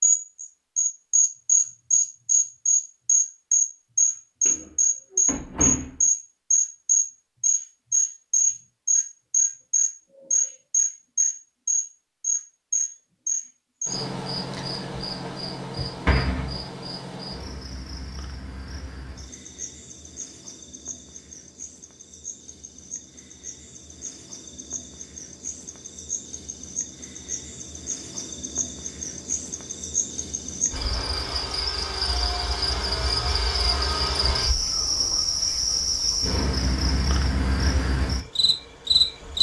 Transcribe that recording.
(no speech)